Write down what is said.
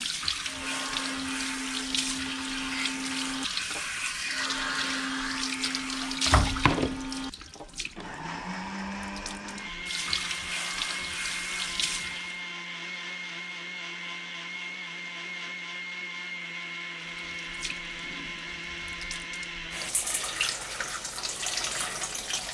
(no speech)